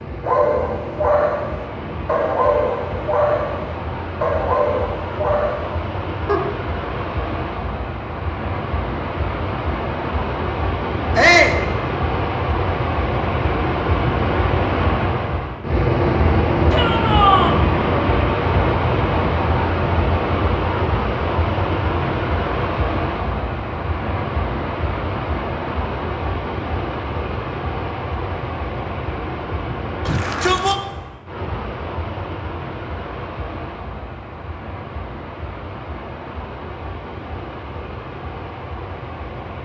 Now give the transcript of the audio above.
(no speech)